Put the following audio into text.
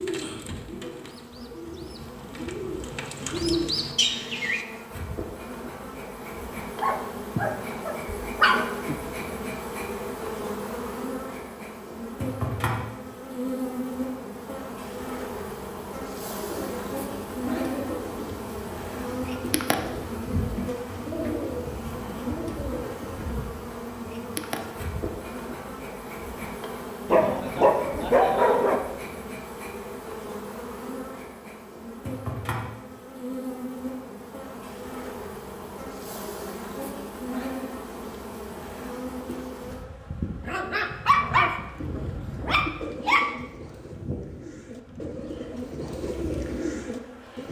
(no speech)